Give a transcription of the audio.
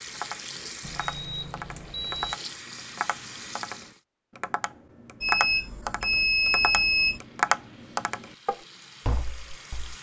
(no speech)